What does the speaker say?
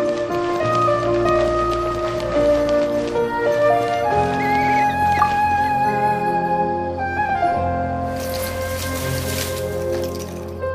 (no speech)